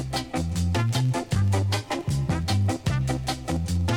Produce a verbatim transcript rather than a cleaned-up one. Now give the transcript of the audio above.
(no speech)